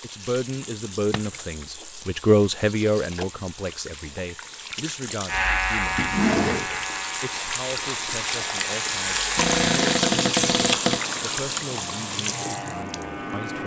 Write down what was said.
Its burden is the burden of things, which grows heavier and more complex every day, disregarding the human being. Its powerful pressure from all sides, the personal need to equilibrate Christ